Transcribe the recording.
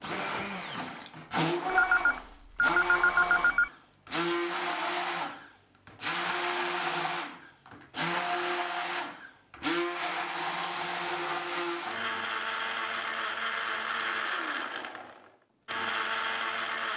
(no speech)